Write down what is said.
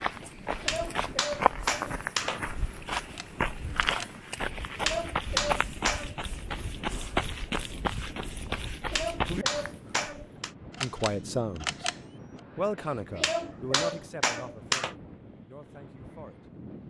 Quiet sounds. Well, Kanaka, you will not accept an offer from me, nor thank you for it.